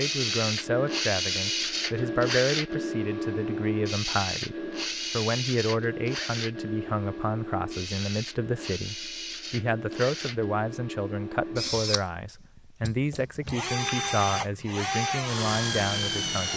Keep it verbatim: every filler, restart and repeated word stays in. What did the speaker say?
age was grown so extravagant that his barbarity proceeded to the degree of impiety. For when he had ordered eight hundred to be hung upon crosses in the midst of the city, he had the throats of their wives and children cut before their eyes, and these executions he saw as he was drinking and lying down with his concubines.